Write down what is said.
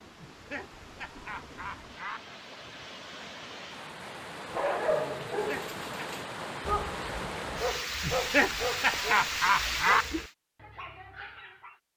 (no speech)